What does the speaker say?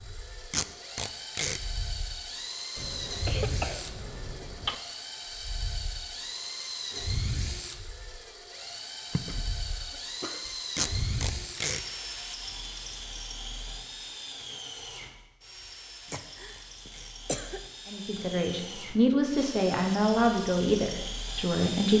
Any consideration. Needless to say, I'm not allowed to go either. Sure. And to